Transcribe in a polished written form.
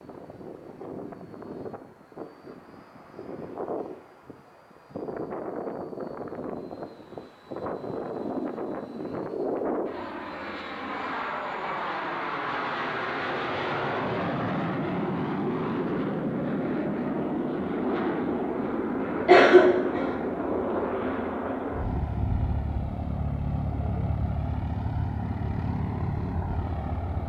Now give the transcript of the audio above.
(no speech)